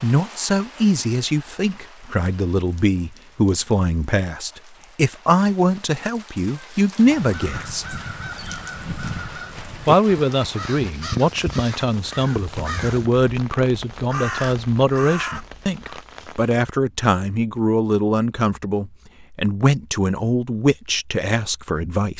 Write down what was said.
"Not so easy as you think," cried the little bee who was flying past. "If I weren't to help you, you'd never guess." While we were thus agreeing, what should my tongue stumble upon but a word in praise of Gambata's moderation? But after a time he grew a little uncomfortable, and went to an old witch to ask for advice.